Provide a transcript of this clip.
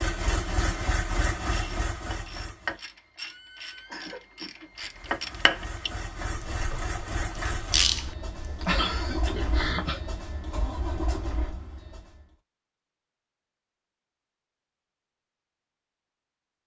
(no speech)